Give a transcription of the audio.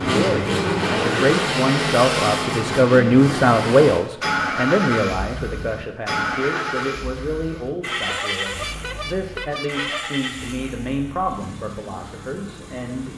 brace oneself up to discover New South Wales, and then realize, with a gush of happy tears, that it was really Old South Wales. This, at least, seems to me the main problem for philosophers, and